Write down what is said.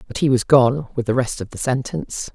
but he was gone with the rest of the sentence.